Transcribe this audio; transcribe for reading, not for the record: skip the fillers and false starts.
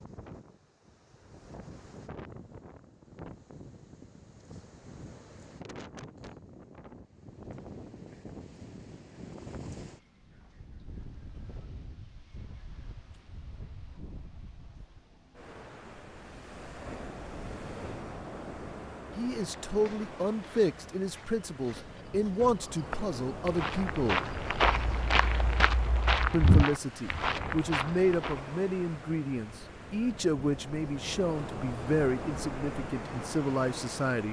He is totally unfixed in his principles and wants to puzzle other people. Felicity, which is made up of many ingredients, each of which may be shown to be very insignificant in civilized society,